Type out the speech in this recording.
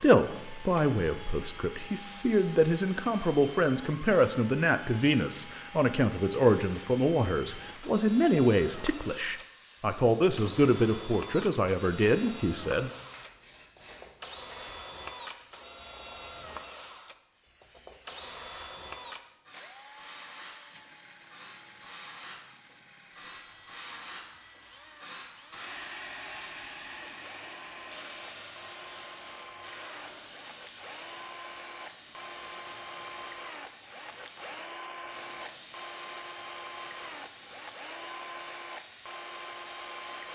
Still, by way of postscript, he feared that his incomparable friend's comparison of the gnat to Venus, on account of its origin from the waters, was in many ways ticklish. "I call this as good a bit of portrait as I ever did," he said.